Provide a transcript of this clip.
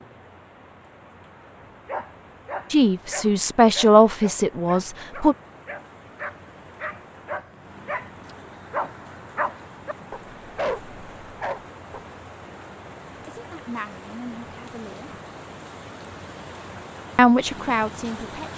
Chiefs, whose special office it was, put Marion and her cavalier, around which a crowd seemed perpetually